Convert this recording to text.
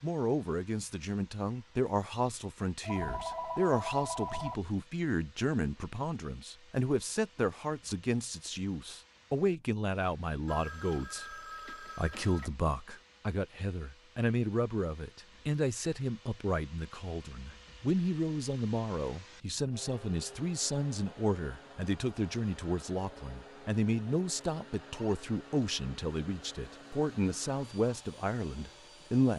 Moreover, against the German tongue, there are hostile frontiers. There are hostile people who fear German preponderance, and who have set their hearts against its use. Awake and let out my lot of goats. I killed the buck. I got heather, and I made rubber of it, and I set him upright in the cauldron. When he rose on the morrow, he set himself and his 3 sons in order, and they took their journey towards Lochlan. And they made no stop but tore through ocean till they reached it, port in the southwest of Ireland. In